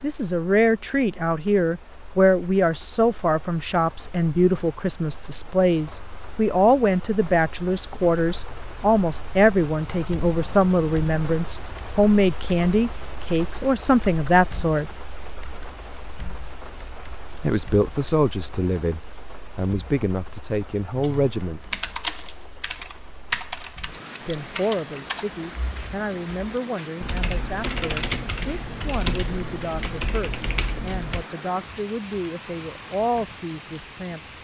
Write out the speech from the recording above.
This is a rare treat out here, where we are so far from shops and beautiful Christmas displays. We all went to the bachelor's quarters, almost everyone taking over some little remembrance, homemade candy, cakes, or something of that sort. It was built for soldiers to live in, and was big enough to take in whole regiments. Been horribly sticky, and I remember wondering as I sat there which one would need the doctor first, and what the doctor would do if they were all seized with cramps